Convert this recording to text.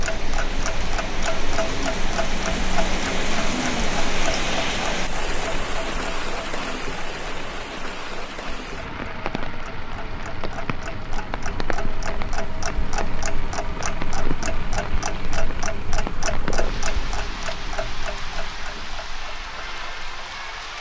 (no speech)